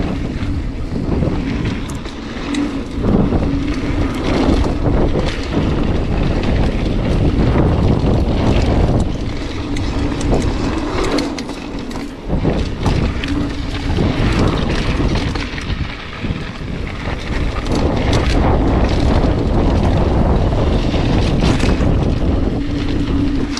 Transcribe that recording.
(no speech)